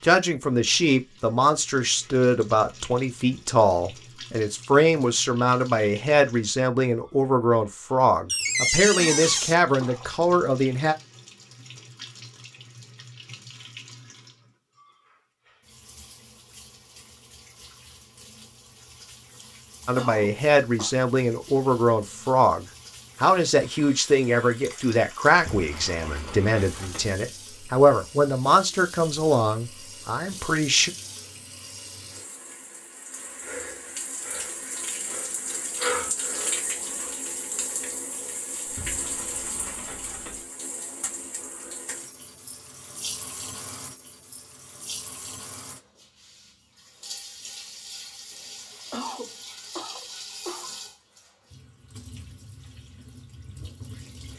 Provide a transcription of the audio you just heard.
Judging from the sheep, the monster stood about 20 feet tall, and its frame was surmounted by a head resembling an overgrown frog. Apparently in this cavern, the color of the inhabitants by a head resembling an overgrown frog. How does that huge thing ever get through that crack we examined? Demanded the lieutenant. However, when the monster comes along, I'm pretty sure